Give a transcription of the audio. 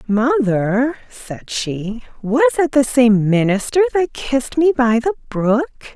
"Mother," said she, "was it the same minister that kissed me by the brook?"